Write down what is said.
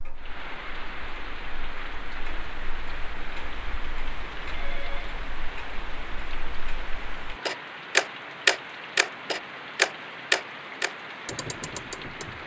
(no speech)